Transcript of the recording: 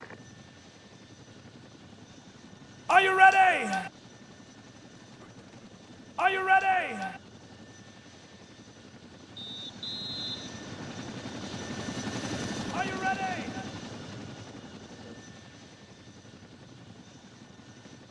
Are you ready? Are you ready? Are you ready?